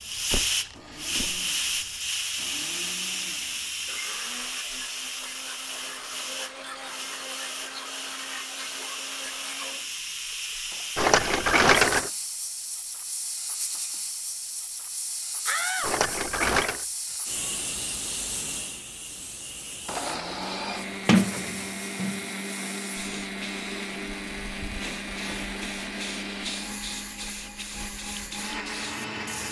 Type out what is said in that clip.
(no speech)